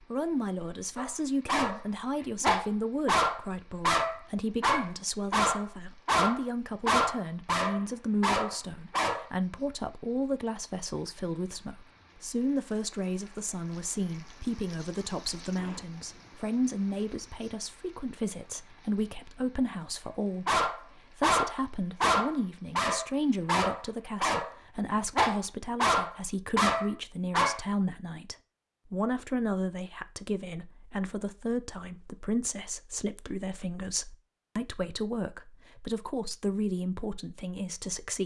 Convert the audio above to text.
"Run, my lord, as fast as you can, and hide yourself in the wood," cried Bors, and he began to swell himself out. Then the young couple returned by means of the movable stone, and brought up all the glass vessels filled with smoke. Soon the first rays of the sun were seen, peeping over the tops of the mountains. Friends and neighbours paid us frequent visits, and we kept open house for all. Thus it happened that one evening a stranger rode up to the castle, and asked for hospitality, as he couldn't reach the nearest town that night. One after another they had to give in, and for the third time the princess slipped through their fingers. Right way to work, but of course the really important thing is to succeed.